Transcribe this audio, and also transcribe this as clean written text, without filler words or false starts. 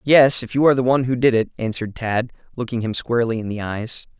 "Yes, if you are the one who did it," answered Tad, looking him squarely in the eyes.